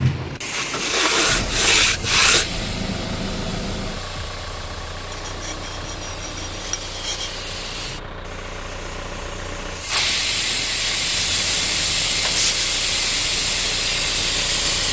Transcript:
(no speech)